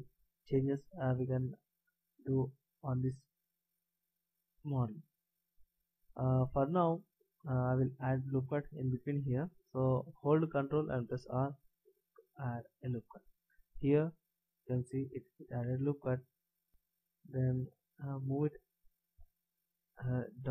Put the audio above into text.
changes we can do on this model. For now I will add loop cut in between here, so hold Ctrl and press R, add a loop cut. Here you can see it added loop cut. Then move it down